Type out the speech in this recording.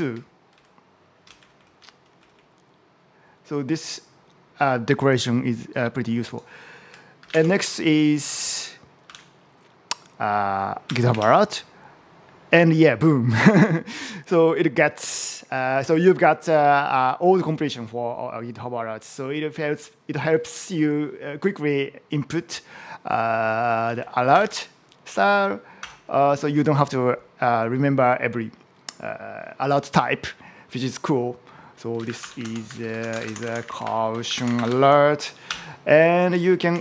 2. So this declaration is pretty useful. And next is GitHub alert. And yeah, boom. So it gets, so you've got all the completion for GitHub alerts. So it helps you quickly input the alert style, so you don't have to remember every alert type, which is cool. So this is a caution alert, and you can